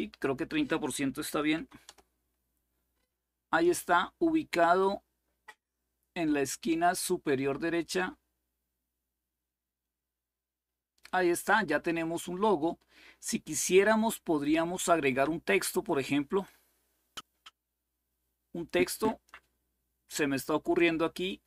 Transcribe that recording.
Y creo que 30% está bien. Ahí está ubicado en la esquina superior derecha. Ahí está, ya tenemos un logo. Si quisiéramos, podríamos agregar un texto, por ejemplo. Un texto. Se me está ocurriendo aquí